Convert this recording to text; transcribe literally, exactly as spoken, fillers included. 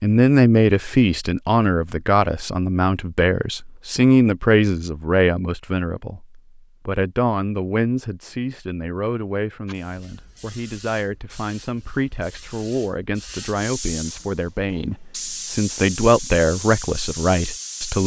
And then they made a feast in honor of the goddess on the Mount of Bears, singing the praises of Rhea most venerable. But at dawn the winds had ceased, and they rowed away from the island, for he desired to find some pretext for war against the Dryopians for their bane, since they dwelt there reckless of right.